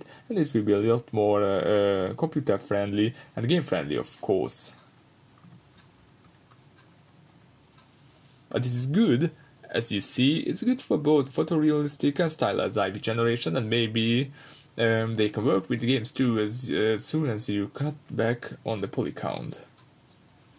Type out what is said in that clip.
and it will be a lot more computer friendly and game friendly, of course. But this is good. As you see, it's good for both photorealistic and stylized IV generation, and maybe they can work with the games too as soon as you cut back on the poly count.